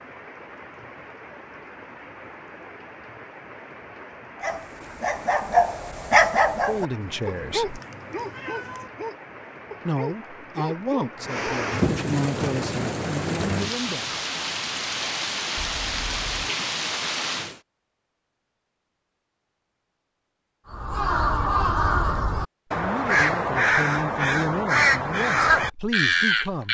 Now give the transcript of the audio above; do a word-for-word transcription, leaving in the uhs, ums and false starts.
Folding chairs. No, I won't, said Peter, pushing Monaco's head and rolling the window. Immediately Ethel came in from Leonora's saying, yes, please do come.